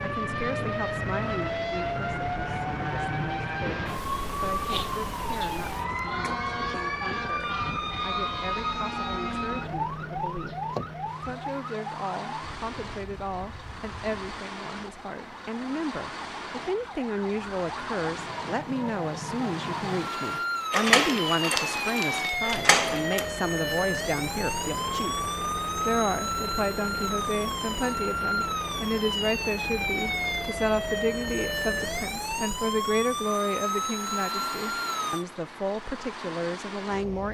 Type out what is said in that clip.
I can scarcely help smiling at the impressiveness of this man's face, but I take good care not to smile. On the contrary, I give every possible encouragement to the belief. Sancho observed all, contemplated all, and everything on his heart. And remember, if anything unusual occurs, let me know as soon as you can reach me. Or maybe you wanted to spring a surprise and make some of the boys down here feel cheap. There are, replied Don Quixote, and plenty of them, and it is right there should be, to set off the dignity of the prince, and for the greater glory of the king's majesty. The full particulars of the Langmore